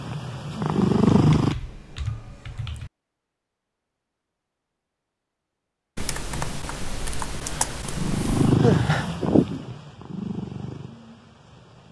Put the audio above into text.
(no speech)